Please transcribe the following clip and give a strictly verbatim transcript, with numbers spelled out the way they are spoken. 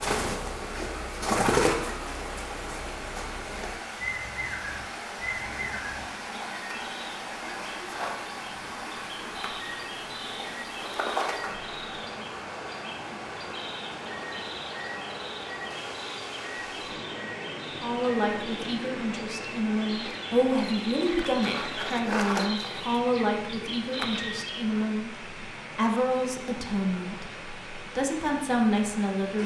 All alight with eager interest in the moment. Oh, have you really begun it? Cried Helena, all alight with eager interest in the moment. Averil's Atonement. Doesn't that sound nice in a liver?